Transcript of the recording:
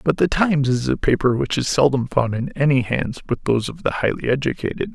But the Times is a paper which is seldom found in any hands but those of the highly educated.